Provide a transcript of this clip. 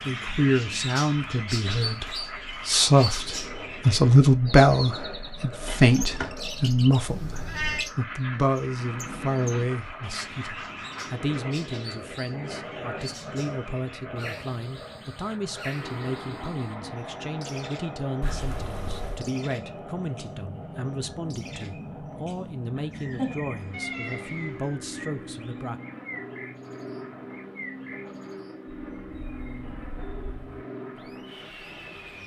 A queer sound could be heard, soft as a little bell, and faint and muffled, like the buzz of a faraway mosquito. At these meetings of friends, artistically or poetically inclined, the time is spent in making poems and exchanging witty turn sentiments, to be read, commented on, and responded to, or in the making of drawings with a few bold strokes of the brush.